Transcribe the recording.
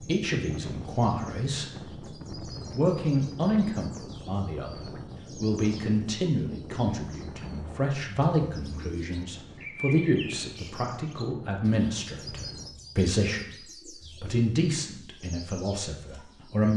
Each of these inquiries, working unencumbered by the other, will be continually contributing fresh valid conclusions for the use of the practical administrator, physician, but indecent in a philosopher